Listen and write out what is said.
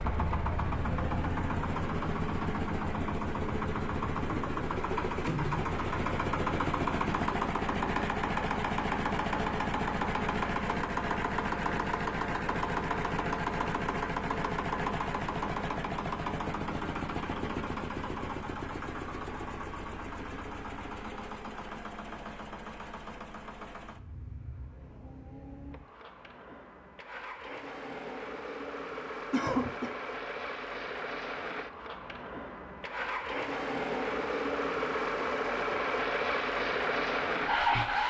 (no speech)